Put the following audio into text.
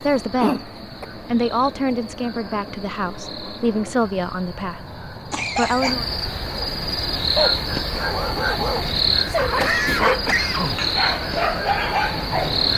There's the bed. And they all turned and scampered back to the house, leaving Sylvia on the path. For Eleanor...